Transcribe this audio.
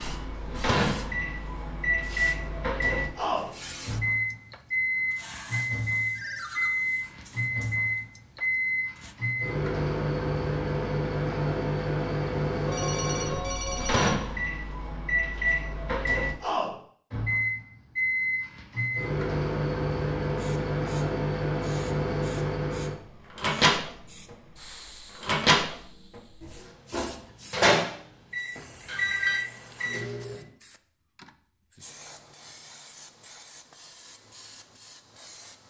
(no speech)